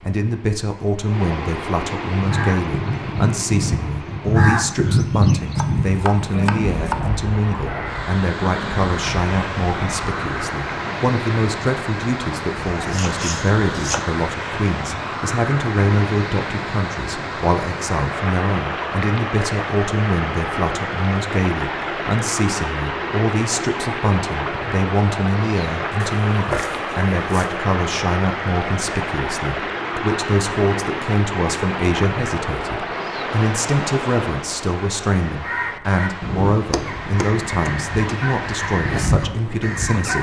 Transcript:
and in the bitter autumn wind they flutter almost gaily, unceasingly. All these strips of bunting, they wanton in the air intermingle, and their bright colours shine out more conspicuously. One of the most dreadful duties that falls almost invariably to the lot of queens is having to reign over adopted countries while exiled from their own, and in the bitter autumn wind they flutter almost gaily, unceasingly. All these strips of bunting, they wanton in the air intermingle, and their bright colours shine out more conspicuously, to which those hordes that came to us from Asia hesitated. An instinctive reverence still restrained them, and, moreover, in those times they did not destroy with such impudent cynicism